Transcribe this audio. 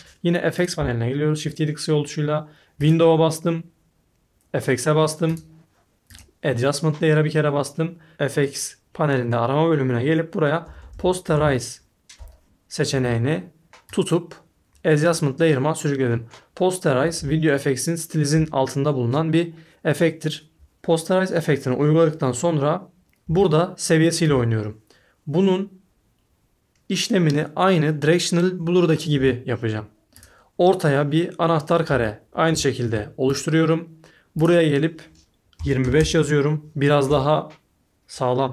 Yine FX paneline geliyoruz. Shift 7 kısa yol tuşuyla Window'a bastım. FX'e bastım. Adjustment layer'a bir kere bastım. FX panelinde arama bölümüne gelip buraya Posterize seçeneğini tutup Adjustment layer'ıma sürükledim. Posterize Video Effects'in stilizin altında bulunan bir efekttir. Posterize efektini uyguladıktan sonra burada seviyesiyle oynuyorum. Bunun işlemini aynı Directional Blur'daki gibi yapacağım. Ortaya bir anahtar kare aynı şekilde oluşturuyorum. Buraya gelip 25 yazıyorum. Biraz daha sağlam